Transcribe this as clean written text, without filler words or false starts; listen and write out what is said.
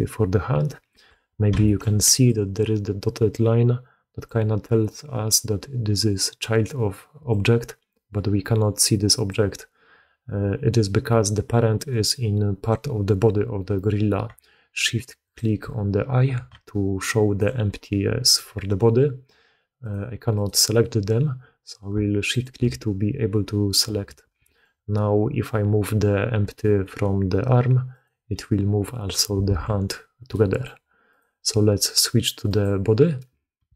for the hand. Maybe you can see that there is the dotted line that kind of tells us that this is child of object, but we cannot see this object. It is because the parent is in part of the body of the gorilla. Shift click on the eye to show the empties for the body. I cannot select them, so I will shift click to be able to select. Now if I move the empty from the arm, it will move also the hand together. So let's switch to the body.